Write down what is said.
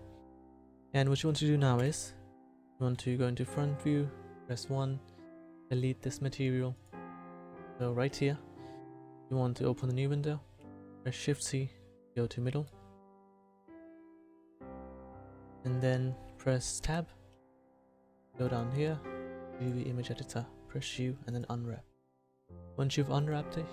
And what you want to do now is you want to go into front view, press 1, delete this material. So right here you want to open the new window, press Shift C, go to middle, and then press tab, go down here to the image editor, press U and then unwrap. Once you've unwrapped it,